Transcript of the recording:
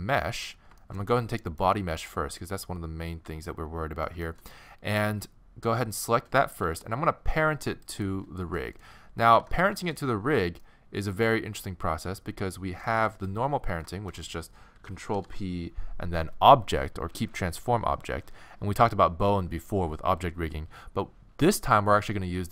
mesh. I'm going to go ahead and take the body mesh first because that's one of the main things that we're worried about here. And go ahead and select that first. And I'm going to parent it to the rig. Now, parenting it to the rig is a very interesting process because we have the normal parenting, which is just Control P and then object or keep transform object. And we talked about Bowen before with object rigging. But this time we're actually going to use